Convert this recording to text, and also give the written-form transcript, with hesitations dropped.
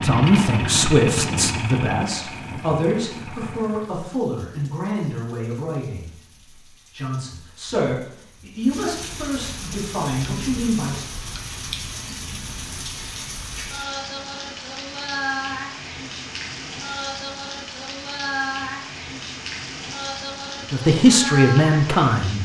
Some think Swift's the best. Others prefer a fuller and grander way of writing. Johnson. Sir, you must first define what you mean by... the history of mankind.